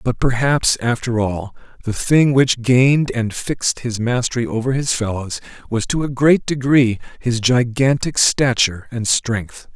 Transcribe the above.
But perhaps, after all, the thing which gained and fixed his mastery over his fellows was to a great degree his gigantic stature and strength.